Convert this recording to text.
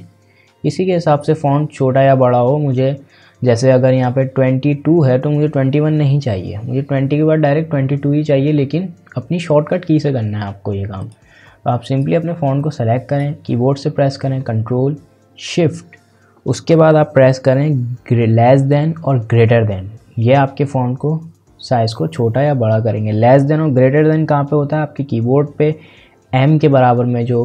इसी के हिसाब से फ़ॉन्ट छोटा या बड़ा हो। मुझे जैसे अगर यहाँ पे 22 है तो मुझे 21 नहीं चाहिए, मुझे 20 के बाद डायरेक्ट 22 ही चाहिए, लेकिन अपनी शॉर्टकट की से करना है आपको ये काम। तो आप सिंपली अपने फ़ॉन्ट को सेलेक्ट करें, कीबोर्ड से प्रेस करें कंट्रोल शिफ्ट, उसके बाद आप प्रेस करें लेस देन और ग्रेटर देन। ये आपके फ़ॉन्ट को साइज़ को छोटा या बड़ा करेंगे। लेस देन और ग्रेटर देन कहाँ पे होता है? आपके कीबोर्ड पे M के बराबर में जो